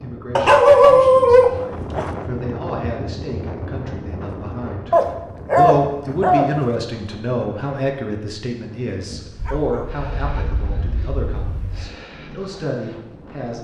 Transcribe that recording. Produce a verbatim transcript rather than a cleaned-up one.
immigration for they all had a stake in the country they left behind. Though it would be interesting to know how accurate this statement is, or how applicable to the other colonies. No study has